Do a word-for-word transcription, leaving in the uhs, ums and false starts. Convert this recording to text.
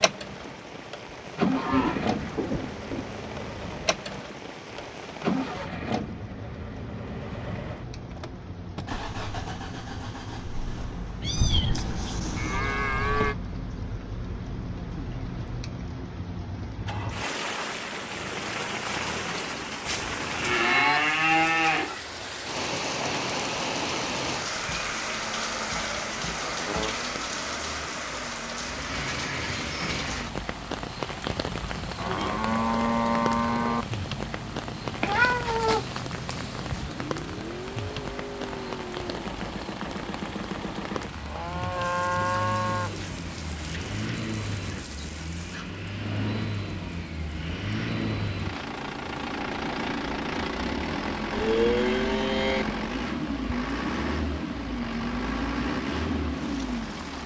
(no speech)